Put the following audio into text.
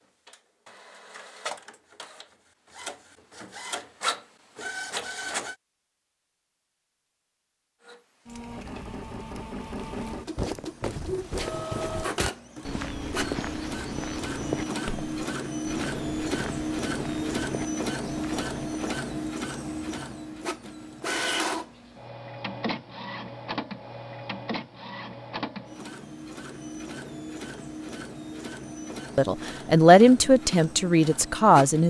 And led him to attempt to read its cause in his